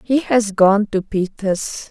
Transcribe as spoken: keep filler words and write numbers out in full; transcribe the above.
He has gone to pieces.